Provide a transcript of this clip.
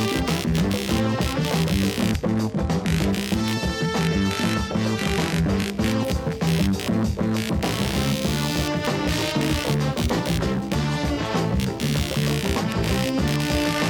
(no speech)